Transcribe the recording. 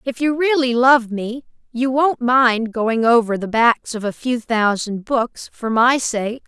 If you really love me, you won't mind going over the backs of a few thousand books for my sake.